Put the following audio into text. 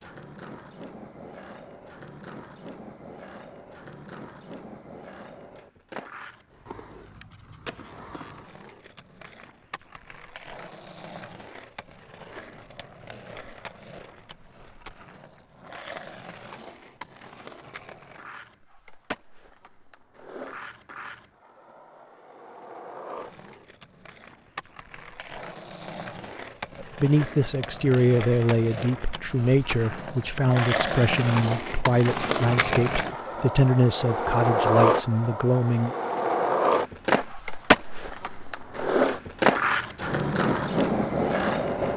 Beneath this exterior there lay a deep, true nature, which found expression in the twilight landscapes, the tenderness of cottage lights and the gloaming